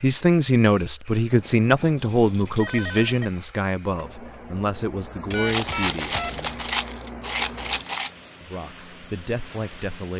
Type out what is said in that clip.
These things he noticed, but he could see nothing to hold Mukoki's vision in the sky above, unless it was the glorious beauty of rock, the death-like desolation.